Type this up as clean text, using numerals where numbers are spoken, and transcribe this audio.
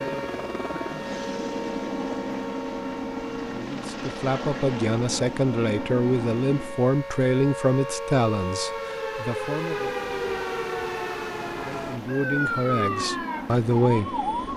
To flap up again a second later with a limp form trailing from its talons. The form of it brooding her eggs. By the way,